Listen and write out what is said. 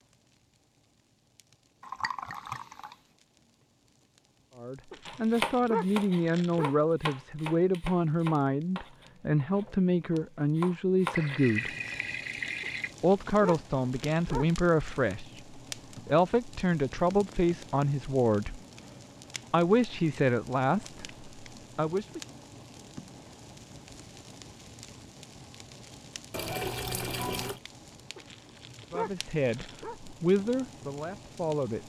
And the thought of meeting the unknown relatives had weighed upon her mind and helped to make her unusually subdued. Old Cardlestone began to whimper afresh. Elphick turned a troubled face on his ward. "I wish," he said at last, "I wish we..." Above his head, whither the left followed it.